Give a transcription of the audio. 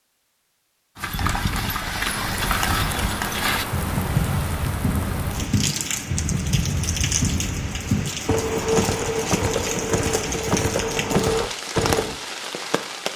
(no speech)